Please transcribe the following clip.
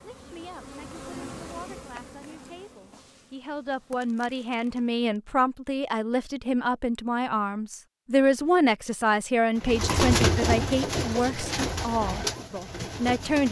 Lift me up and I can put it in the water glass on your table. He held up one muddy hand to me, and promptly I lifted him up into my arms. There is one exercise here on page 20 that I hate worst of all, and I turned